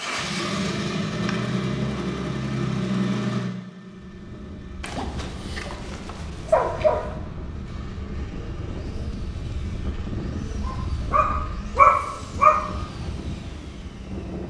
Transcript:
(no speech)